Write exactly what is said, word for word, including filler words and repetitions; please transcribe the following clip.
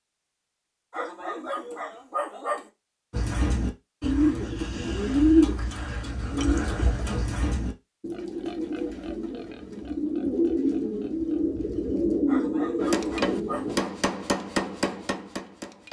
(no speech)